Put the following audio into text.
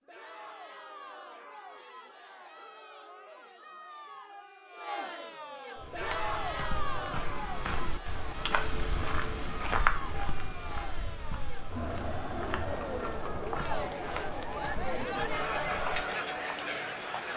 (no speech)